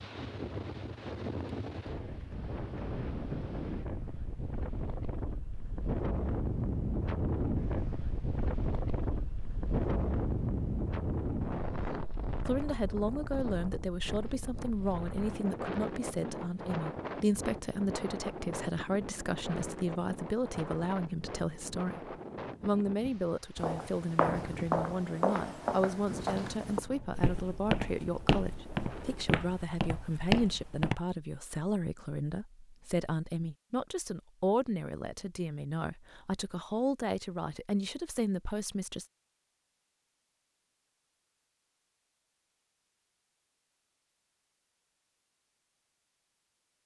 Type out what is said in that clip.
Florinda had long ago learned that there was sure to be something wrong and anything that could not be said to Aunt Emmy. The inspector and the two detectives had a hurried discussion as to the advisability of allowing him to tell his story. Among the many billets which I have filled in America during my wandering life, I was once janitor and sweeper out of the laboratory at York College. I think she would rather have your companionship than a part of your salary, Clorinda, said Aunt Emmy. Not just an ordinary letter, dear me, no. I took a whole day to write it, and you should have seen the postmistress.